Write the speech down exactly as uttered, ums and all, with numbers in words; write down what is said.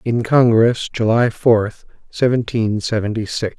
in Congress, July fourth, seventeen seventy-six.